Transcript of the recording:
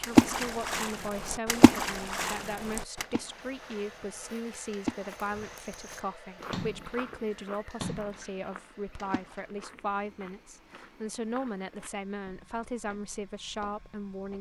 Trump still watching the boy so intently that that most discreet youth was suddenly seized with a violent fit of coughing, which precluded all possibility of reply for at least 5 minutes, and Sir Norman at the same moment felt his arm receive a sharp and warning